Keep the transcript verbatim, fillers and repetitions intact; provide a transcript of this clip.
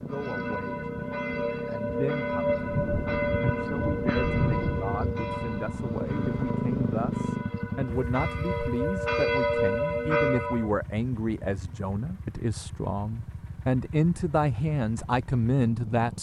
go away, and then come to you. And shall we dare to think God would send us away if we came thus, and would not be pleased that we came, even if we were angry as Jonah? It is strong, and into thy hands I commend that